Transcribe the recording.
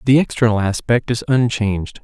The external aspect is unchanged.